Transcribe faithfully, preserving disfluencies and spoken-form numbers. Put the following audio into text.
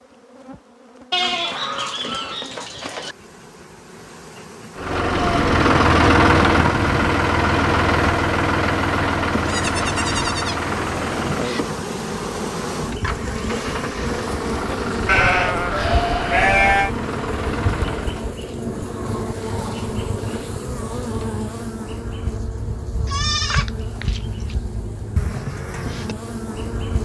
(no speech)